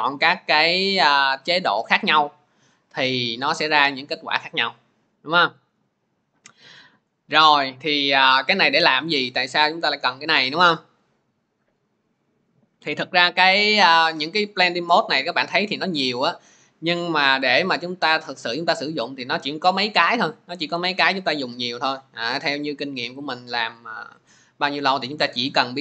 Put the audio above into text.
chọn các cái chế độ khác nhau thì nó sẽ ra những kết quả khác nhau, đúng không? Rồi thì cái này để làm gì? Tại sao chúng ta lại cần cái này, đúng không? Thì thực ra những cái blending mode này các bạn thấy thì nó nhiều á, nhưng mà để mà chúng ta thực sự chúng ta sử dụng thì nó chỉ có mấy cái thôi, nó chỉ có mấy cái chúng ta dùng nhiều thôi. Theo như kinh nghiệm của mình làm bao nhiêu lâu thì chúng ta chỉ cần biết